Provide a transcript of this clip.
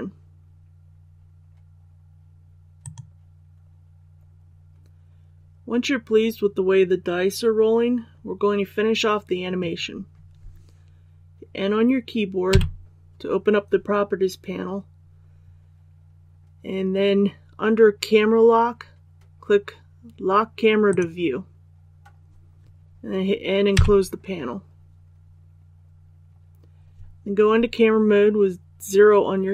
Once you're pleased with the way the dice are rolling, we're going to finish off the animation. And on your keyboard to open up the properties panel, and then under camera lock, click lock camera to view, and then hit N and close the panel. And go into camera mode with 0 on your